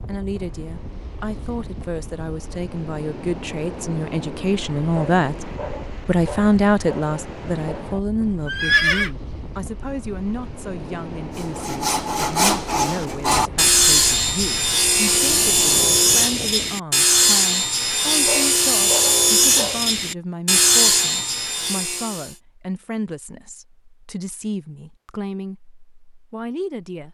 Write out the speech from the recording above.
Annalita, dear, I thought at first that I was taken by your good traits and your education and all that, but I found out at last that I had fallen in love with you. I suppose you are not so young and innocent as not to know where this path takes you. Instinctively, I sprang to the arms, crying, "Oh, thank God," and took advantage of my misfortunes, my sorrow and friendlessness, to deceive me, exclaiming, "Why, Lida, dear,